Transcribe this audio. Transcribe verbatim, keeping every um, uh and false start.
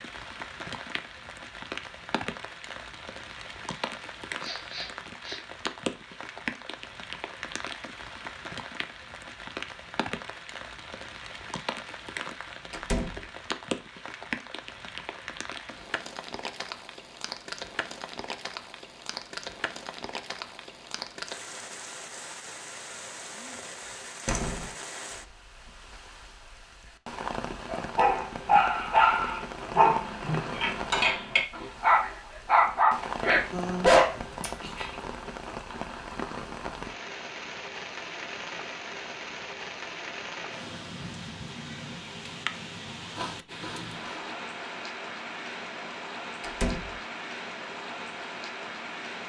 (no speech)